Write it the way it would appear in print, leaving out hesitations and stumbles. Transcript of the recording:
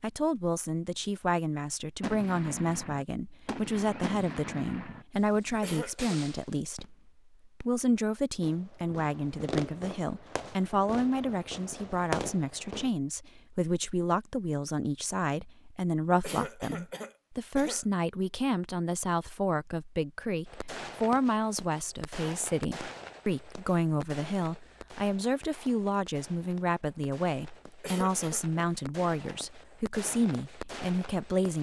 I told Wilson, the chief wagon master, to bring on his mess wagon, which was at the head of the train, and I would try the experiment at least. Wilson drove the team and wagon to the brink of the hill, and following my directions, he brought out some extra chains, with which we locked the wheels on each side, and then rough-locked them. The first night we camped on the South Fork of Big Creek, 4 miles west of Hays City. Going over the hill, I observed a few lodges moving rapidly away, and also some mounted warriors, who could see me, and who kept blazing